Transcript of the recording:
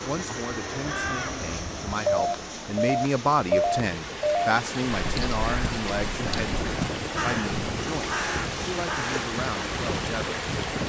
Once more the tinsmith came to my help and made me a body of 10, fastening my 10 arms and legs and head to it by means of joints he liked to move around to well together.